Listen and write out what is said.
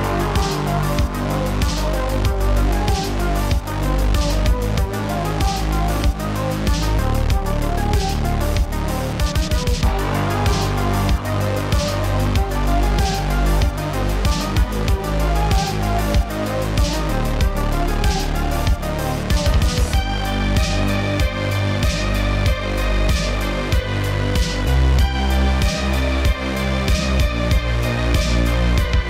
(no speech)